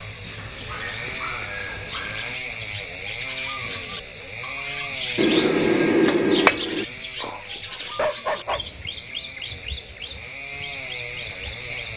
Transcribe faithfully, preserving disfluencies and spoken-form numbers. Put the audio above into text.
(no speech)